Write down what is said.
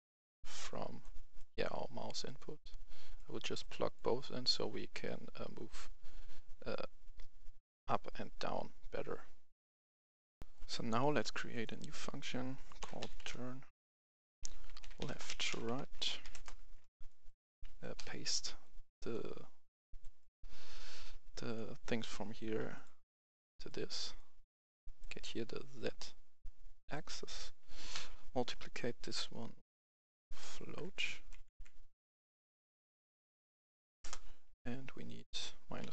from our mouse input. I will just plug both in so we can move up and down better. So now let's create a new function called turn left to right. Paste the things from here to this. Get here the Z axis. Multiplicate this one float. And we need